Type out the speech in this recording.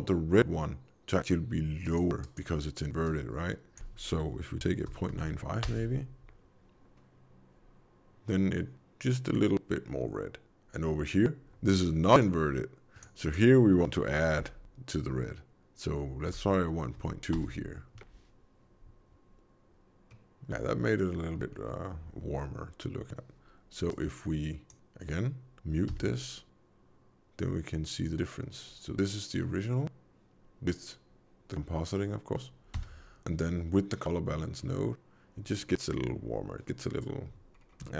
the red one to actually be lower because it's inverted, right? So if we take a 0.95 maybe, then it just a little bit more red. And over here, this is not inverted. So here we want to add to the red. So let's try a 1.2 here. Yeah, that made it a little bit warmer to look at. So if we, again, mute this, then we can see the difference. So this is the original with the compositing, of course. And then with the color balance node, it just gets a little warmer. It gets a little, yeah,